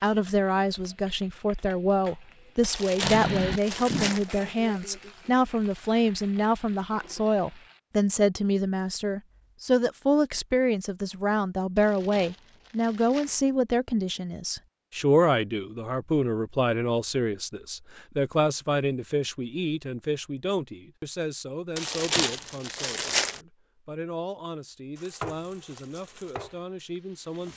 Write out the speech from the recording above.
Out of their eyes was gushing forth their woe. This way, that way, they helped them with their hands, now from the flames and now from the hot soil. Then said to me the Master, "So that full experience of this round thou bear away, now go and see what their condition is." "Sure I do," the harpooner replied in all seriousness. "They're classified into fish we eat and fish we don't eat. If it says so, then so be it," Conseil answered. "But in all honesty, this lounge is enough to astonish even someone